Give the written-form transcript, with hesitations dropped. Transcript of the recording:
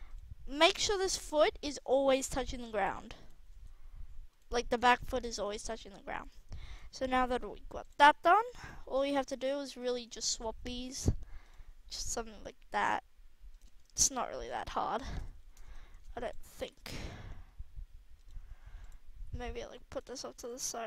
make sure this foot is always touching the ground. Like the back foot is always touching the ground. So now that we got that done, all you have to do is really just swap these. Just something like that. It's not really that hard, I don't think. Maybe I like put this up to the side.